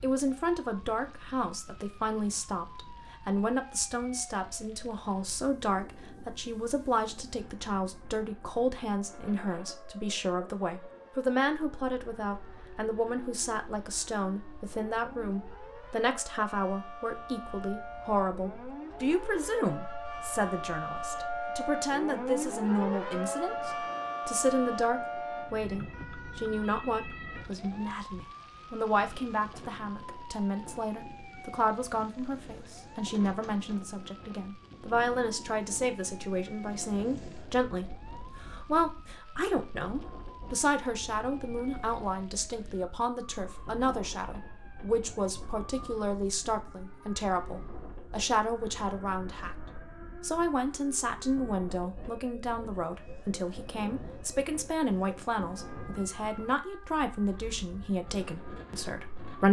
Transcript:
It was in front of a dark house that they finally stopped, and went up the stone steps into a hall so dark that she was obliged to take the child's dirty, cold hands in hers to be sure of the way. For the man who plotted without, and the woman who sat like a stone within that room, the next half-hour were equally horrible. "Do you presume," said the journalist, "to pretend that this is a normal incident?" To sit in the dark, waiting, she knew not what, was maddening. When the wife came back to the hammock 10 minutes later, the cloud was gone from her face, and she never mentioned the subject again. The violinist tried to save the situation by saying, gently, "Well, I don't know." Beside her shadow, the moon outlined distinctly upon the turf another shadow, which was particularly startling and terrible, a shadow which had a round hat. So I went and sat in the window, looking down the road, until he came, spick and span in white flannels, with his head not yet dried from the douching he had taken.